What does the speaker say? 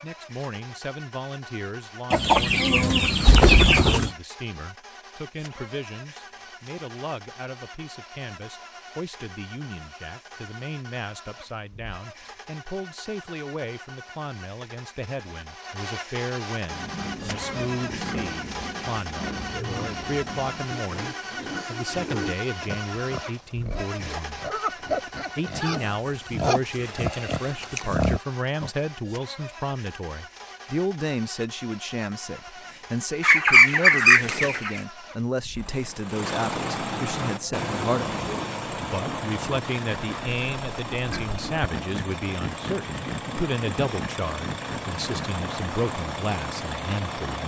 Next morning, 7 volunteers launched one of the steamer, took in provisions, made a lug out of a piece of canvas, hoisted the Union Jack to the main mast upside down, and pulled safely away from the 'Clonmel' against a headwind. There was a fair wind and a smooth sea at the 'Clonmel' for 3 o'clock in the morning of the 2nd day of January, 1841. 18 hours before she had taken a fresh departure from Ram's Head to Wilson's Promontory. The old dame said she would sham sick, and say she could never be herself again unless she tasted those apples which she had set her heart on. But, reflecting that the aim at the dancing savages would be uncertain, put in a double charge, consisting of some broken glass and a handful of